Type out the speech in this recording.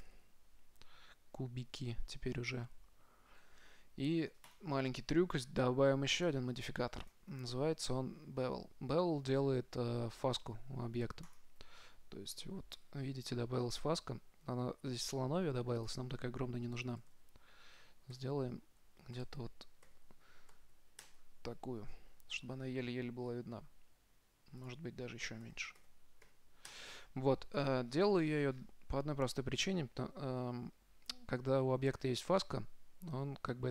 кубики теперь уже. И маленький трюк, добавим еще один модификатор. Называется он Bevel. Bevel делает фаску у объекта. То есть вот видите, добавилась фаска. Она здесь слоновья добавилась, нам такая огромная не нужна. Сделаем где-то вот такую, чтобы она еле-еле была видна. Может быть, даже еще меньше. Вот. Делаю я ее по одной простой причине. Когда у объекта есть фаска, он как бы